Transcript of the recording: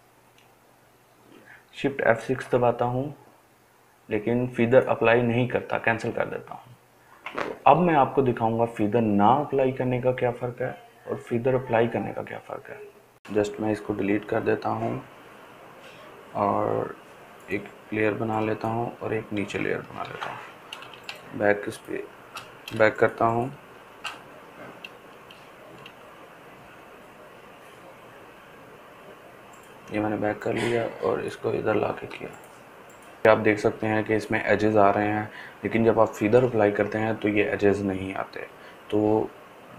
Shift F6 दबाता हूँ, लेकिन फीदर अप्लाई नहीं करता, कैंसिल कर देता हूँ। तो अब मैं आपको दिखाऊंगा फीदर ना अप्लाई करने का क्या फ़र्क है और फीदर अप्लाई करने का क्या फ़र्क है। जस्ट मैं इसको डिलीट कर देता हूँ और एक लेयर बना लेता हूँ और एक नीचे लेयर बना लेता हूँ। बैक करता हूँ, ये मैंने बैक कर लिया और इसको इधर ला के किया। आप देख सकते हैं कि इसमें एजेस आ रहे हैं, लेकिन जब आप फीदर अप्लाई करते हैं तो ये एजेस नहीं आते। तो